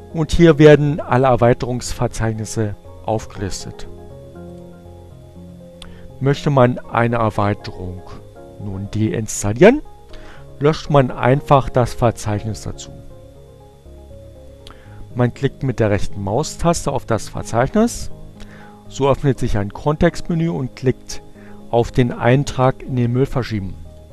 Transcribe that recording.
Und hier werden alle Erweiterungsverzeichnisse aufgelistet. Möchte man eine Erweiterung nun deinstallieren, löscht man einfach das Verzeichnis dazu. Man klickt mit der rechten Maustaste auf das Verzeichnis. So öffnet sich ein Kontextmenü und klickt auf den Eintrag in den Müll verschieben.